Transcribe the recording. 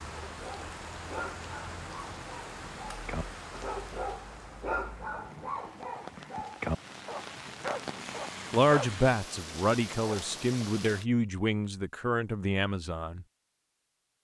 Large bats of ruddy color skimmed with their huge wings the current of the Amazon.